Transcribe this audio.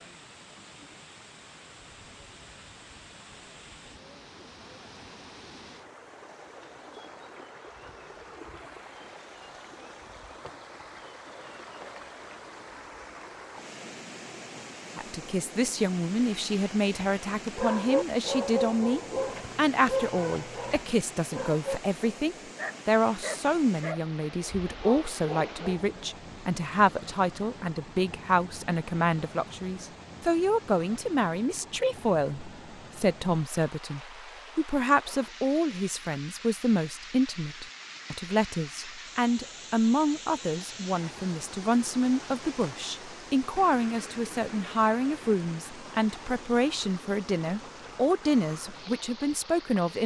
To kiss this young woman if she had made her attack upon him as she did on me. And after all, a kiss doesn't go for everything. There are so many young ladies who would also like to be rich and to have a title and a big house and a command of luxuries. So you're going to marry Miss Trefoil, said Tom Surbiton, who perhaps of all his friends was the most intimate, out of letters, and among others one from Mr. Runciman of the Bush, inquiring as to a certain hiring of rooms and preparation for a dinner or dinners which had been spoken of in